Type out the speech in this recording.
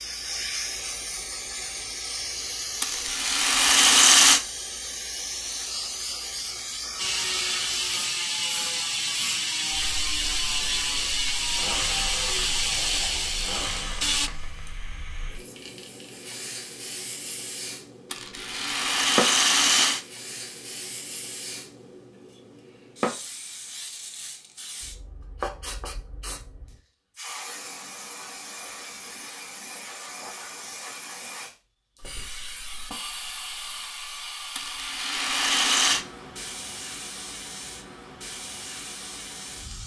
(no speech)